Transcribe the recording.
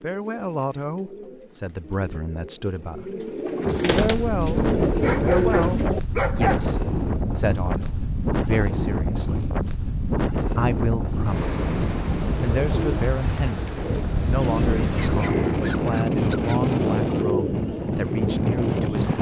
"Farewell, Otto," said the brethren that stood about. "Farewell, farewell." "Yes," said Otto, very seriously. "I will promise." And there stood Baron Henry, no longer in his hall, but clad in a long black robe that reached nearly to his feet.